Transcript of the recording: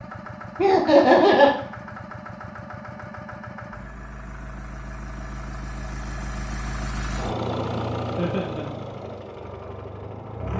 (no speech)